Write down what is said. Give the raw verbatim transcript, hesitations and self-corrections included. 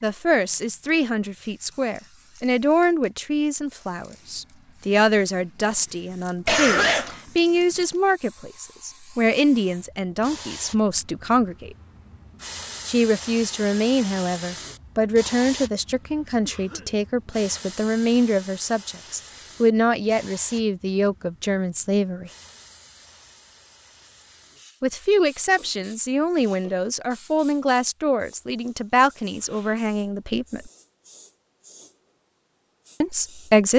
The first is three hundred feet square, and adorned with trees and flowers. The others are dusty and unpaved, being used as marketplaces, where Indians and donkeys most do congregate. She refused to remain, however, but returned to the stricken country to take her place with the remainder of her subjects, who had not yet received the yoke of German slavery. With few exceptions, the only windows are folding glass doors leading to balconies overhanging the pavement. Exit